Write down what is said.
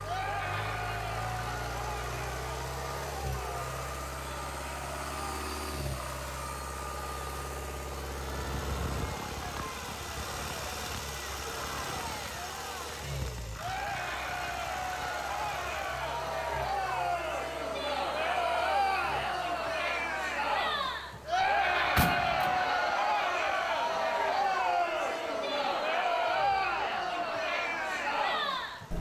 (no speech)